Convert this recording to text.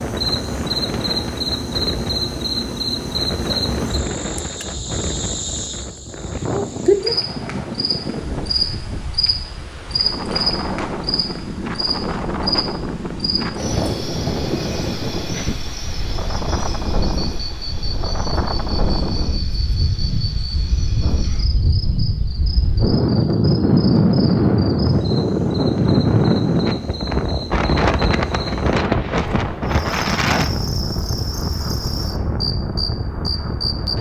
(no speech)